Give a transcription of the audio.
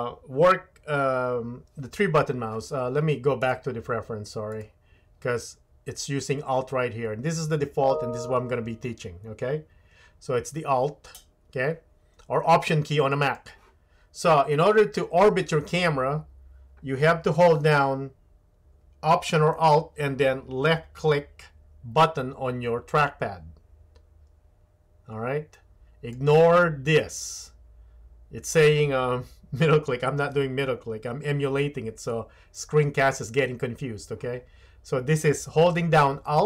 work the 3-button mouse. Let me go back to the preference, sorry, because it's using Alt right here. And this is the default, and this is what I'm going to be teaching, okay? So it's the Alt, okay, or Option key on a Mac. So in order to orbit your camera, you have to hold down Option or Alt and then left click button on your trackpad. All right, ignore this. It's saying middle click. I'm not doing middle click. I'm emulating it, so screencast is getting confused, okay? So this is holding down Alt